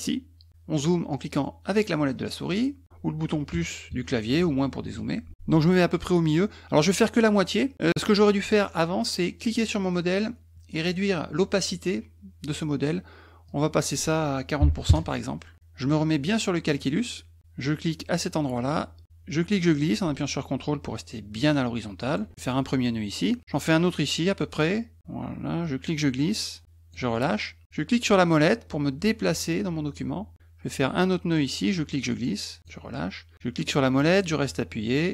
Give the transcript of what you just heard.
ici, on zoome en cliquant avec la molette de la souris, ou le bouton plus du clavier, ou moins pour dézoomer. Donc je me mets à peu près au milieu. Alors je vais faire que la moitié. Ce que j'aurais dû faire avant, c'est cliquer sur mon modèle et réduire l'opacité de ce modèle. On va passer ça à 40% par exemple. Je me remets bien sur le calculus, je clique à cet endroit-là, je clique, je glisse en appuyant sur CTRL pour rester bien à l'horizontale. Faire un premier nœud ici, j'en fais un autre ici à peu près. Voilà, je clique, je glisse, je relâche. Je clique sur la molette pour me déplacer dans mon document. Je vais faire un autre nœud ici, je clique, je glisse, je relâche. Je clique sur la molette, je reste appuyé,